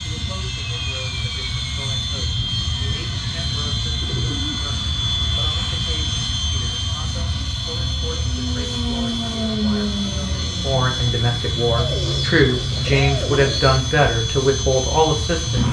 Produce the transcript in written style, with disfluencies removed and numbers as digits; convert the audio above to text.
Foreign and domestic war. True, James would have done better to withhold all assistance